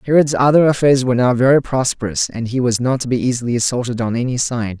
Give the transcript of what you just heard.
Herod's other affairs were not very prosperous, and he was not to be easily assaulted on any side.